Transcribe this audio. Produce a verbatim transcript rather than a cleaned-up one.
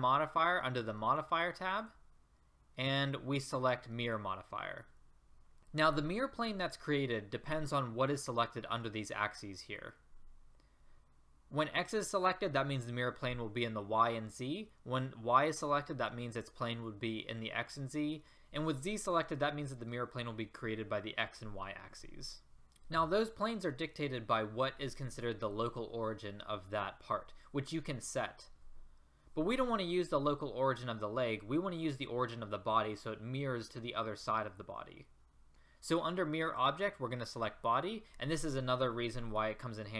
modifier under the modifier tab, and we select mirror modifier. Now the mirror plane that's created depends on what is selected under these axes here. When X is selected, that means the mirror plane will be in the Y and Z. When Y is selected, that means its plane would be in the X and Z. And with Z selected, that means that the mirror plane will be created by the X and Y axes. Now those planes are dictated by what is considered the local origin of that part, which you can set. But we don't want to use the local origin of the leg, we want to use the origin of the body so it mirrors to the other side of the body. So under mirror object, we're going to select body, and this is another reason why it comes in handy